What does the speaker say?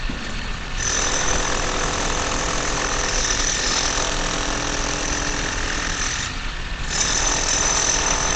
(no speech)